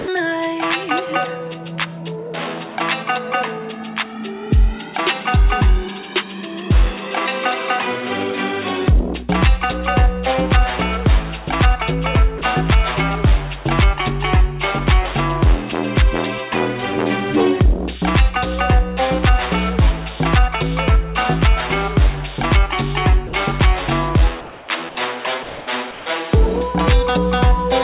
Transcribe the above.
(no speech)